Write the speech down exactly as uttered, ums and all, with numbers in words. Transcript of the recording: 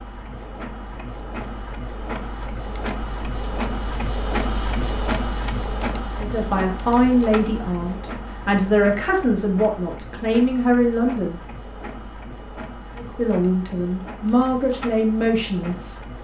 It's by a fine lady aunt, and there are cousins and whatnot claiming her in London. Belonging to them. Margaret lay motionless,